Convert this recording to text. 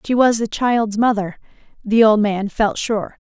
She was the child's mother, the old man felt sure.